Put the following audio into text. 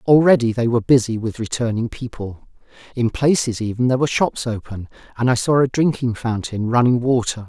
Already they were busy with returning people. In places even there were shops open, and I saw a drinking fountain running water.